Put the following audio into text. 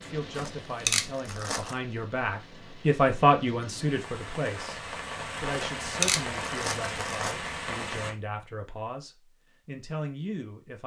feel justified in telling her behind your back if I thought you unsuited for the place, but I should certainly feel justified, he rejoined after a pause, in telling you if